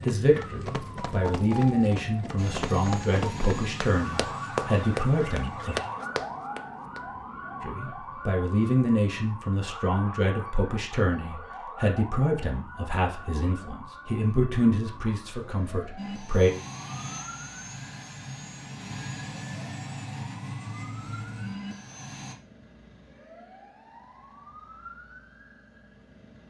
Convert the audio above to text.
His victory, by relieving the nation from the strong dread of Popish tyranny, had deprived him of half his influence. He importuned his priests for comfort, prayed